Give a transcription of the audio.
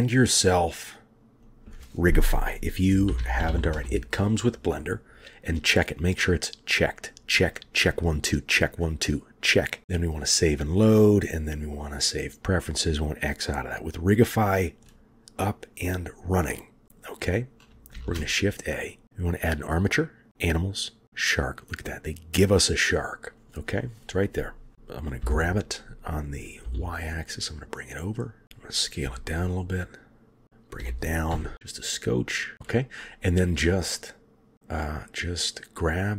yourself Rigify if you haven't already. It comes with Blender, and check it. Make sure it's checked. Check 1, 2, check 1, 2, check. Then we want to save and load, and then we want to save preferences. We want to X out of that. With Rigify up and running, okay? We're going to Shift A. We want to add an armature, animals, shark. Look at that. They give us a shark, okay? It's right there. I'm going to grab it on the Y-axis. I'm going to bring it over. I'm going to scale it down a little bit. Bring it down just a scotch, okay? And then just grab